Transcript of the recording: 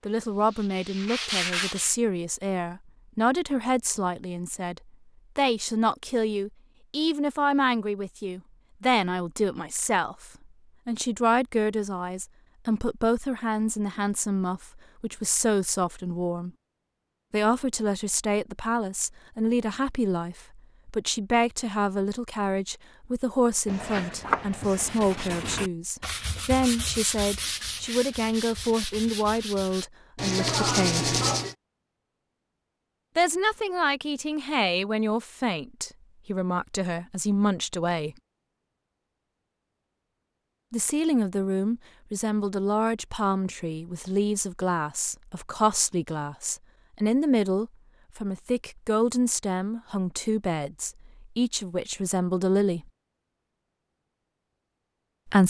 The little robber maiden looked at her with a serious air, nodded her head slightly and said, "They shall not kill you, even if I am angry with you. Then I will do it myself." And she dried Gerda's eyes and put both her hands in the handsome muff, which was so soft and warm. They offered to let her stay at the palace and lead a happy life, but she begged to have a little carriage with a horse in front and for a small pair of shoes. Then, she said, she would again go forth in the wide world and lift the cave. "There's nothing like eating hay when you're faint," he remarked to her as he munched away. The ceiling of the room resembled a large palm tree with leaves of glass, of costly glass, and in the middle, from a thick golden stem, hung 2 beds, each of which resembled a lily. And